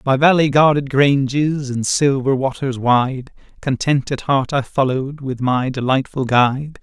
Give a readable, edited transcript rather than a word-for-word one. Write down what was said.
By valley-guarded granges and silver waters wide, content at heart I followed with my delightful guide.